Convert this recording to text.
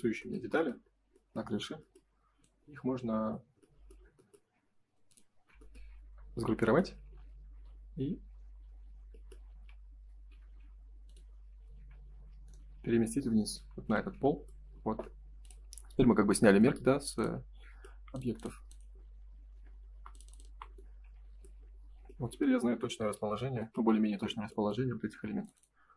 интересующие меня детали на крыше. Их можно сгруппировать и переместить вниз, вот на этот пол. Вот. Теперь мы как бы сняли мерки, да, с объектов. Вот теперь я знаю точное расположение, ну, более-менее точное расположение вот этих элементов.